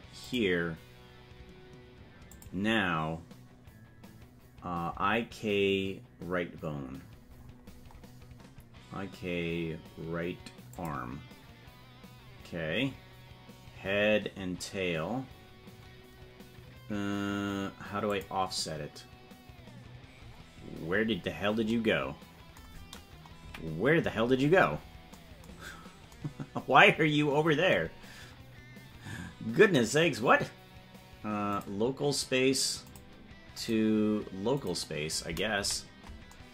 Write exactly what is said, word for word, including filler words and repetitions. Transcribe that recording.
here. Now, uh, I K right bone. I K right arm. Okay. Head and tail. Uh, how do I offset it? Where did the hell did you go? Where the hell did you go? Why are you over there? Goodness sakes, what? Uh, local space to local space, I guess.